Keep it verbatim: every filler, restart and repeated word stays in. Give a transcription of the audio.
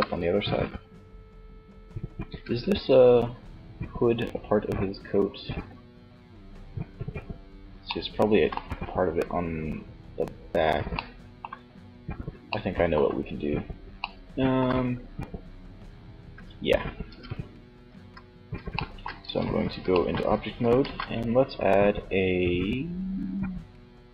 on the other side. Is this uh, hood a part of his coat? See, it's probably a part of it on the back. I think I know what we can do. Um, yeah. So I'm going to go into object mode, and let's add a